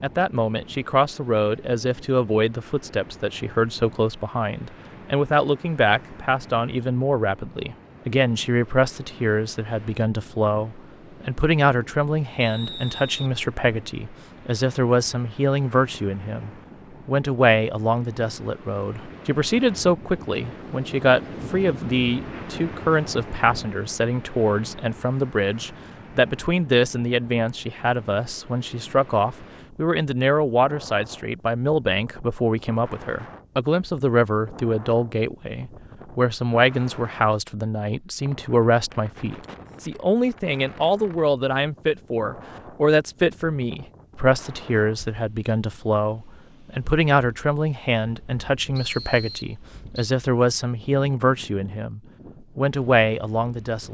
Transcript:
At that moment she crossed the road as if to avoid the footsteps that she heard so close behind, and without looking back passed on even more rapidly. Again she repressed the tears that had begun to flow, and putting out her trembling hand and touching Mr. Peggotty as if there was some healing virtue in him, went away along the desolate road. She proceeded so quickly, when she got free of the two currents of passengers setting towards and from the bridge, that between this and the advance she had of us when she struck off, we were in the narrow waterside street by Millbank before we came up with her. A glimpse of the river through a dull gateway, where some wagons were housed for the night, seemed to arrest my feet. It's the only thing in all the world that I am fit for, or that's fit for me. Pressed the tears that had begun to flow, and putting out her trembling hand and touching Mr. Peggotty as if there was some healing virtue in him, went away along the desolate